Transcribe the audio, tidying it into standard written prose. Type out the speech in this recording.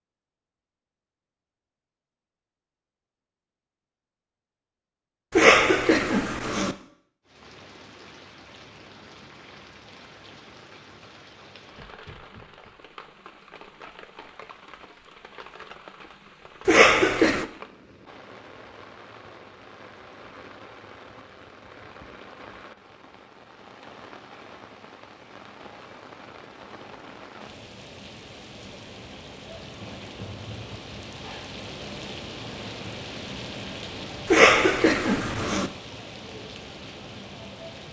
(no speech)